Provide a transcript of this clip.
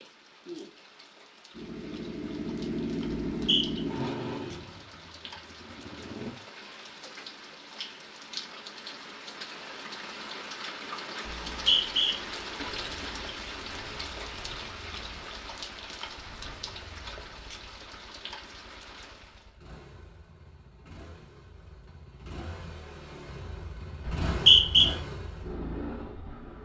Mm.